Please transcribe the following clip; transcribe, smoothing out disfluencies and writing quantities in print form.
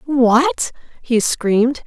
What? He screamed.